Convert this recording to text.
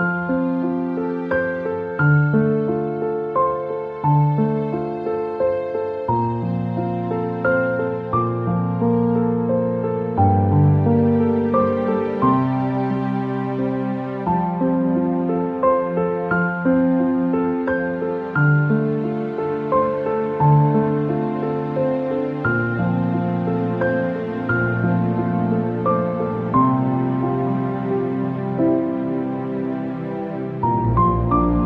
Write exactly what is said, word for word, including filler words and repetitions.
(no speech)